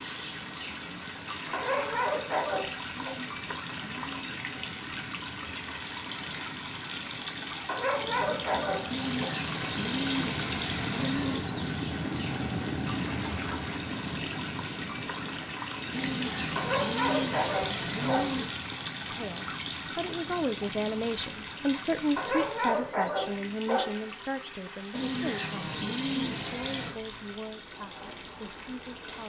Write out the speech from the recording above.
But it was always with animation, and a certain sweet satisfaction in her mission in Starch Haven that was very calm. Some story-told war castle with Caesar